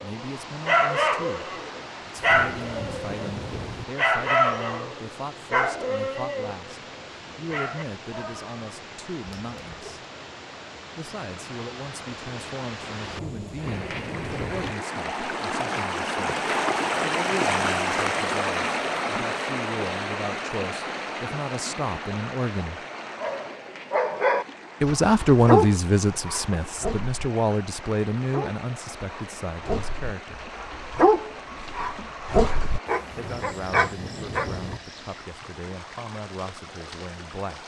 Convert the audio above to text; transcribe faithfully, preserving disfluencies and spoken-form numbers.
Maybe it's been like this too. It's fighting and fighting. They are fighting more. They fought first and they fought last. You will admit that it is almost too monotonous. Besides, he will at once be transformed from a human being into an organ stock or something of the sort. But what is a man without desires, without free will, without choice, if not a stop in an organ? It was after one of these visits of Smith's that Mister Waller displayed a new and unsuspected side to his character. They got routed in the first round of the Cup yesterday, and Comrade Rossiter is wearing black.